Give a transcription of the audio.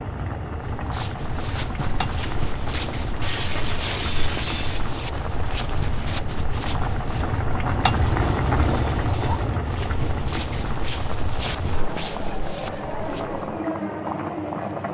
(no speech)